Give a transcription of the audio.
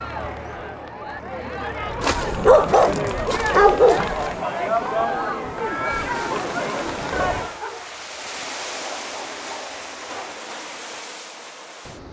(no speech)